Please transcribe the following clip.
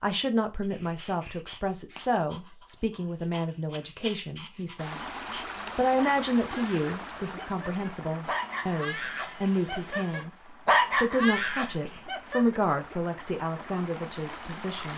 "I should not permit myself to express it so, speaking with a man of no education," he said, "but I imagine that to you this is comprehensible," and moved his hands, but did not touch it, from regard for Alexey Alexandrovitch's position.